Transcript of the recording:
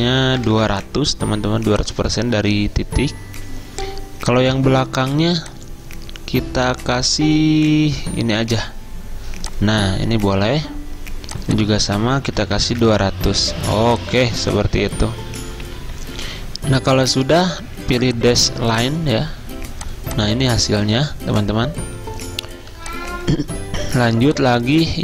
200 teman-teman, 200% dari titik. Kalau yang belakangnya kita kasih ini aja. Nah, ini boleh. Ini juga sama, kita kasih 200. Oke, seperti itu. Nah, kalau sudah, pilih dash line ya. Nah, ini hasilnya teman-teman. Lanjut lagi